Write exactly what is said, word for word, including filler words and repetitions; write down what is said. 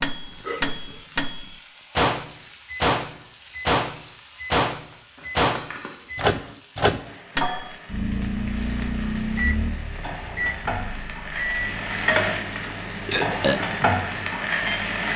(no speech)